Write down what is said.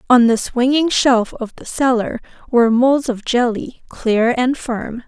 On the swinging shelf of the cellar were molds of jelly, clear and firm.